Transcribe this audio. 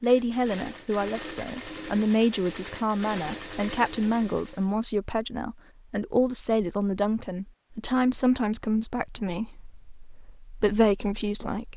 Lady Helena, who I loved so, and the Major with his calm manner, and Captain Mangles and Monsieur Paganel, and all the sailors on the Duncan. The time sometimes comes back to me, but very confused like.